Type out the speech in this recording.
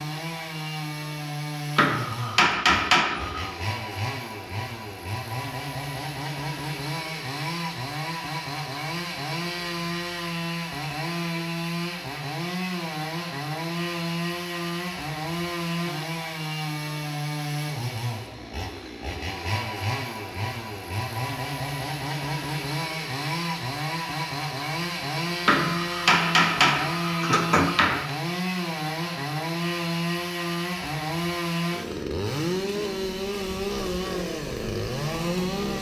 (no speech)